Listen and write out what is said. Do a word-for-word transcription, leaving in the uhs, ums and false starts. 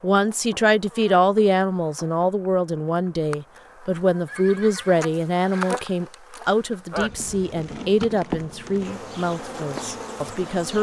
Once he tried to feed all the animals in all the world in one day, but when the food was ready, an animal came out of the deep sea and ate it up in three mouthfuls, because her